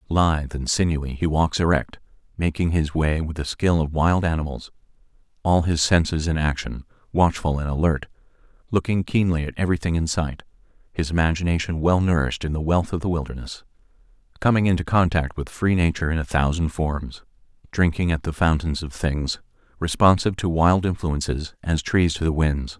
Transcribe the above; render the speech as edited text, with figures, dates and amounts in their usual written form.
Lithe and sinewy, he walks erect, making his way with the skill of wild animals, all his senses in action, watchful and alert, looking keenly at everything in sight, his imagination well nourished in the wealth of the wilderness, coming into contact with free nature in 1,000 forms, drinking at the fountains of things, responsive to wild influences as trees to the winds.